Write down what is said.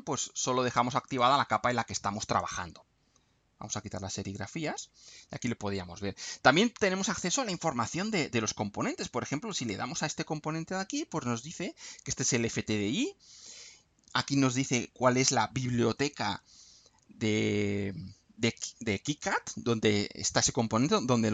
pues solo dejamos activada la capa en la que estamos trabajando. Vamos a quitar las serigrafías y aquí lo podíamos ver. También tenemos acceso a la información de los componentes. Por ejemplo, si le damos a este componente de aquí, pues nos dice que este es el FTDI. Aquí nos dice cuál es la biblioteca de KiCad, donde está ese componente, donde